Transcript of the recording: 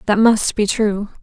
That must be true.